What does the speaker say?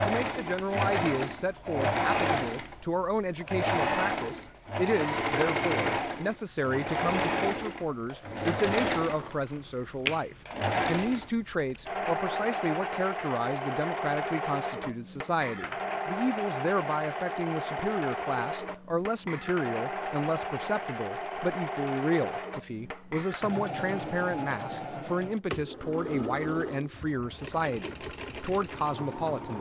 To make the general ideas set forth applicable to our own educational practice, it is, therefore, necessary to come to closer quarters with the nature of present social life. And these two traits are precisely what characterize the democratically constituted society. The evils thereby affecting the superior class are less material and less perceptible, but equally real. Philosophy was a somewhat transparent mask for an impetus toward a wider and freer society, toward cosmopolitanism.